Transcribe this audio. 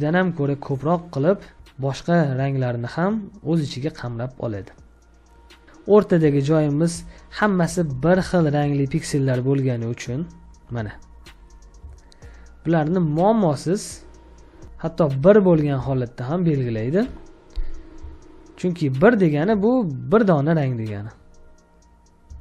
dan ham ko'ra ko'proq qilib boshqa ranglarni ham o'z ichiga qamrab oladi. O'rtadagi joyimiz hammasi bir xil rangli piksellar bo'lgani uchun mana bularni muammosiz, hatto bir bo'lgan holatda ham belgilaydi. Chunki bir degani bu bir dona rang degani.